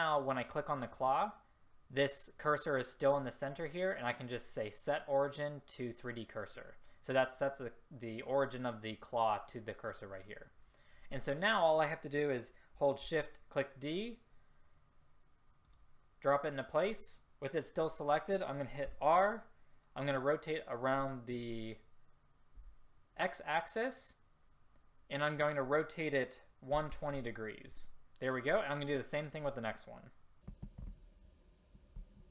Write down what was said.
Now when I click on the claw, this cursor is still in the center here, and I can just say set origin to 3D cursor. So that sets the origin of the claw to the cursor right here. And so now all I have to do is hold Shift, click D, drop it into place. With it still selected, I'm going to hit R. I'm going to rotate around the X-axis, and I'm going to rotate it 120 degrees. There we go. And I'm going to do the same thing with the next one.